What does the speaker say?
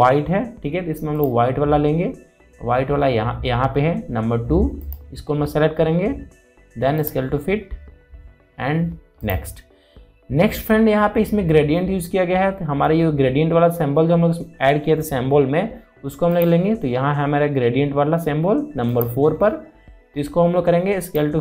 White है, ठीक है, तो इसमें हम लोग वाइट वाला लेंगे। वाइट वाला यहाँ पे है नंबर 2, इसको हम लोग सेलेक्ट करेंगे, then scale to fit and next friend यहाँ पे इसमें ग्रेडियंट यूज़ किया गया है। तो हमारे ये ग्रेडियंट वाला सिंबल जो हम लोग ऐड किया था सिंबल में, उसको हम लोग लेंगे। तो यहाँ है हमारा ग्रेडियंट वाला सिंबल नंबर 4 पर, तो इसको हम लोग करेंगे स्केल टू